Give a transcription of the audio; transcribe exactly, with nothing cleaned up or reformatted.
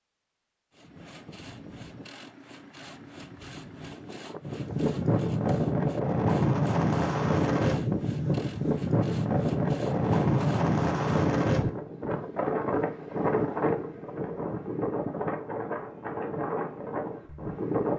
(no speech)